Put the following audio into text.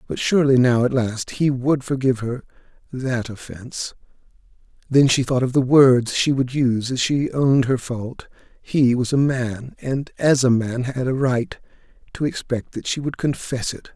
But surely now at last he would forgive her that offense. Then she thought of the words she would use as she owned her fault. He was a man, and as a man had a right to expect that she would confess it.